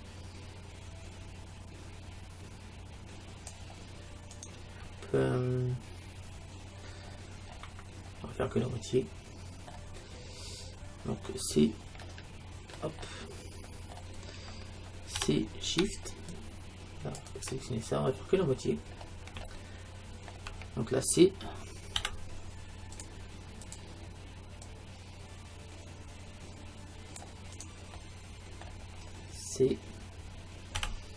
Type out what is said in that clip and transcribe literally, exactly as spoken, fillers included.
Um, on va faire que la moitié. Donc c'est hop, c'est Shift. Là, on va sélectionner ça, on va faire que la moitié. Donc là c'est c'est